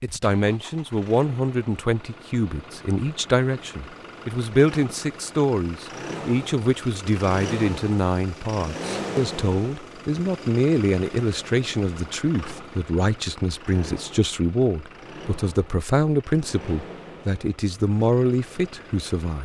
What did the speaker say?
Its dimensions were 120 cubits in each direction. It was built in 6 stories, each of which was divided into 9 parts. As told, is not merely an illustration of the truth that righteousness brings its just reward, but of the profounder principle that it is the morally fit who survive.